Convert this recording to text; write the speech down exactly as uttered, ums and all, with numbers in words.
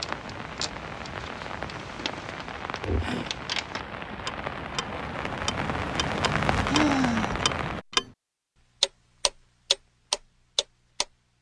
(no speech)